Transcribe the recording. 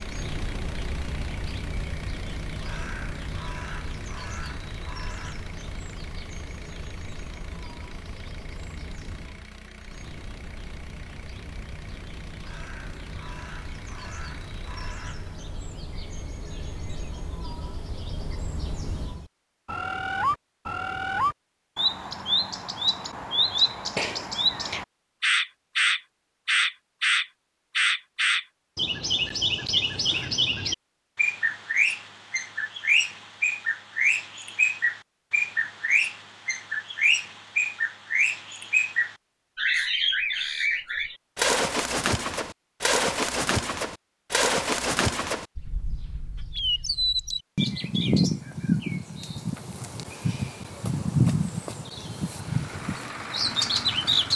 (no speech)